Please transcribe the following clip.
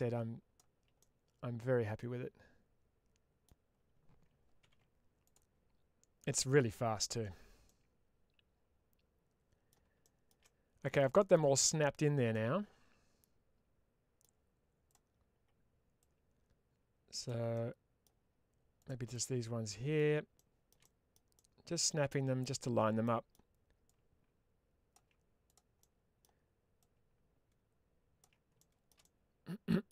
said, I'm very happy with it. It's really fast too. Okay, I've got them all snapped in there now. So maybe just these ones here. Just snapping them just to line them up.